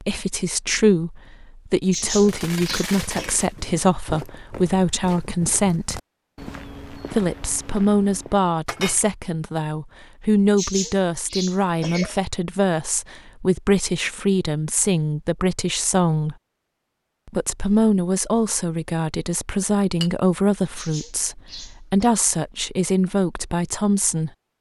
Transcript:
If it is true that you told him you could not accept his offer without our consent. Phillips, Pomona's bard, the second thou, who nobly durst in rhyme unfettered verse, with British freedom sing the British song. But Pomona was also regarded as presiding over other fruits, and as such is invoked by Thomson.